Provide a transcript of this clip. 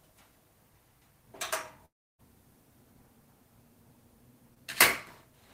(no speech)